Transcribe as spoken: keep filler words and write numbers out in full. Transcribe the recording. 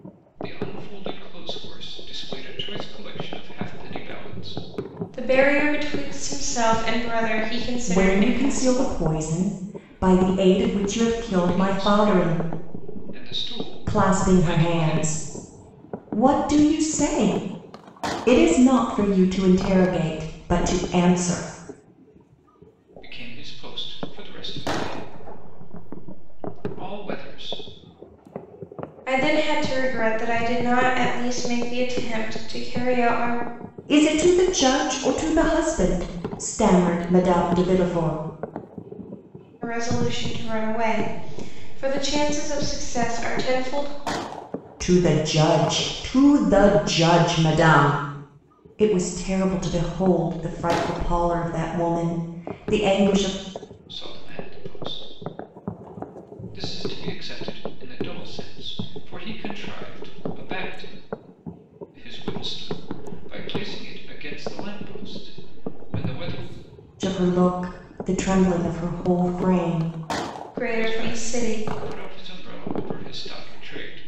The unfolded clothes horse displayed a choice collection of halfpenny ballads. The barrier betwixt himself and brother he considered. When you conceal the poison, by the aid of which you have killed my father, and the stool, clasping her hands. What do you say? It is not for you to interrogate, but to answer. Became his post for the rest of the day. All weathers. I then had to regret that I did not at least make the attempt to carry out our... Is it to the judge or to the husband? Stammered Madame de Villefort. A resolution to run away, for the chances of success are tenfold. To the judge, to the judge, Madame. It was terrible to behold the frightful pallor of that woman, the anguish of... Saw the man at the post. This is to be accepted in the double sense, for he contrived a back his wooden stool by placing it against the lamppost. When the weather... Of her look, the trembling of her whole frame. Greater from the city. Put off his umbrella over his stock in trade.